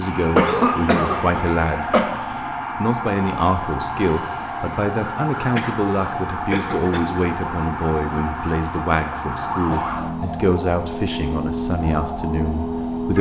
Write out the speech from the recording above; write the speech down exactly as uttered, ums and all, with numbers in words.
Years ago, William was quite a lad, not by any art or skill, but by that unaccountable luck that appears to always wait upon a boy when he plays the wag from school and goes out fishing on a sunny afternoon, with